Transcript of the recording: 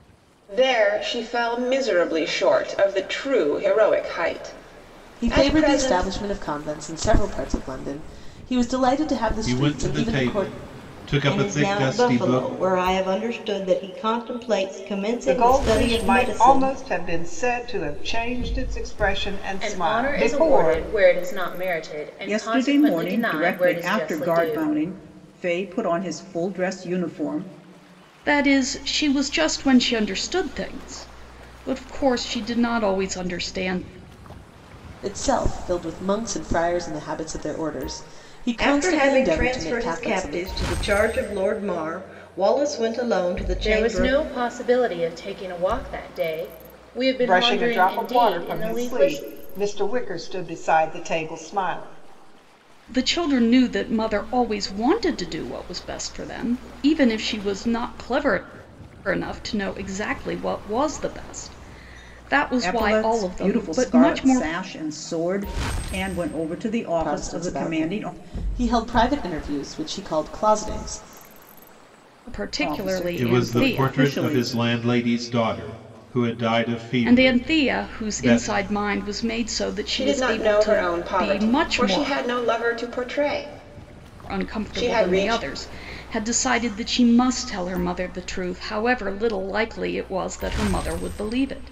There she fell miserably short of the true heroic height. He favoured the establishment of convents in several parts of London. He was delighted to have the streets. He went to the table, took up a thick dusty book, where I have understood that he contemplates commencing the study of medicine. Might almost have been said to have changed its expression and smile. Honor is awarded where it is not merited, and yesterday morning, directly after guard mounting, Fay put on his full-dress uniform. That is, she was just when she understood things. But of course she did not always understand. Itself filled with monks and friars and the habits of their orders. He after having transferred his captives to the charge of Lord Mar, Wallace went alone to the chamber. There was no possibility of taking a walk that day. We have been brushing a drop of water from his sleeve. Mr. Wicker stood beside the table smiling. The children knew that Mother always wanted to do what was best for them, even if she was not clever enough to know exactly what was the best. That was why all of them, beautiful but much more sash and sword, and went over to the office of the commanding. He held private interviews, which he called closetings. Particularly it was the portrait of his landlady's daughter, who had died of fever. And Anthea, whose inside mind was made so that she was able to be much more, for she had no lover to portray, uncomfortable than the others, had decided that she must tell her mother the truth, however little likely it was that her mother would believe it.